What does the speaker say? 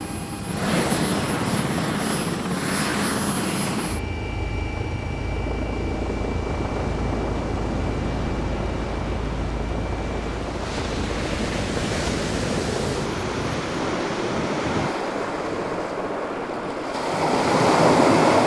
(no speech)